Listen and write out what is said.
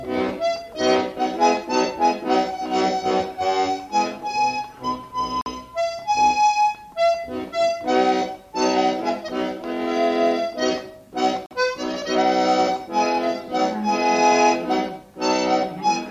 (no speech)